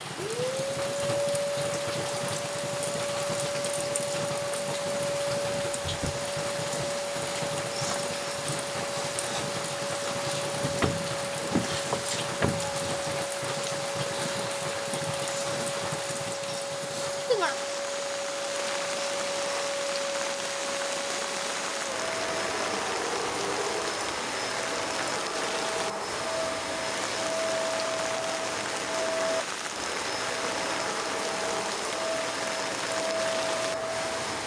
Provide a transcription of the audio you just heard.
(no speech)